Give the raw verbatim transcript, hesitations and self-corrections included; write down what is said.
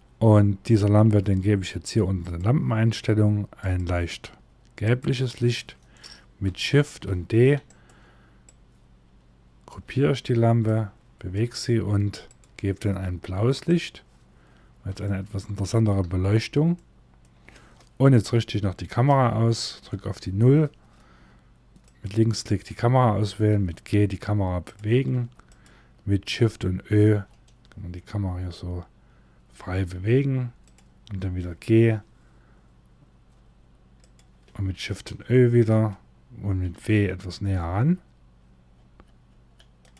Und dieser Lampe, den gebe ich jetzt hier unter den Lampeneinstellungen ein leicht gelbliches Licht. Mit Shift und D kopiere ich die Lampe, bewege sie und gebe dann ein blaues Licht. Jetzt eine etwas interessantere Beleuchtung. Und jetzt richte ich noch die Kamera aus, drücke auf die null. Mit Linksklick die Kamera auswählen, mit G die Kamera bewegen. Mit Shift und Ö kann man die Kamera hier so frei bewegen. Und dann wieder G. Und mit Shift und Ö wieder. Und mit W etwas näher ran.